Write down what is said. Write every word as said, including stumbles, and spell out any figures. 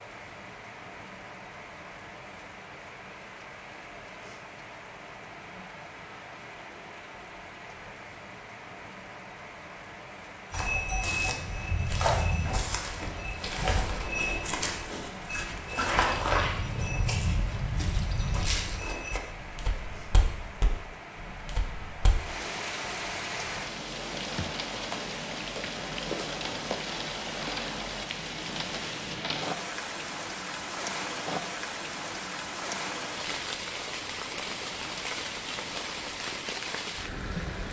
(no speech)